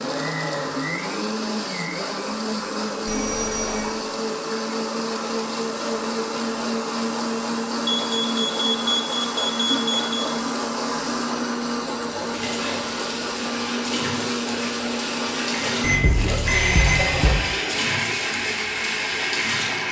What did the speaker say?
(no speech)